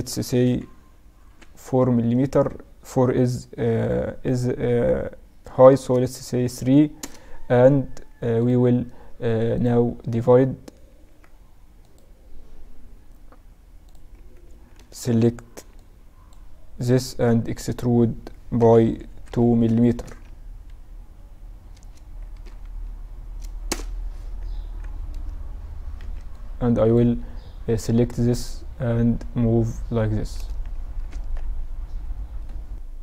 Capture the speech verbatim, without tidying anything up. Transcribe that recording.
let's say four millimeter. four is uh, is uh, high, so let's say three, and uh, we will uh, now divide, select this and extrude by two millimeter. And I will uh, select this and move like this.